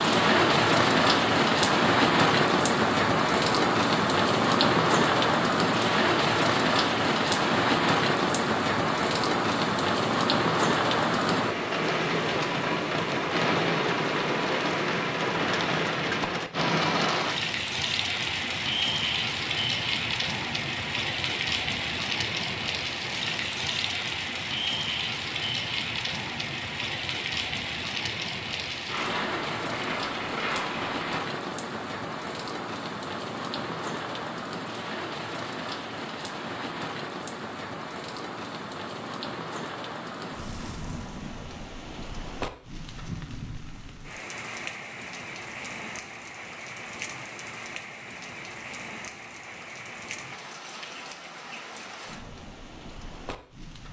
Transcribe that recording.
(no speech)